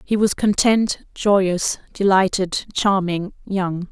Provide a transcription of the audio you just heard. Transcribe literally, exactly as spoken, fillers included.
He was content, joyous, delighted, charming, young.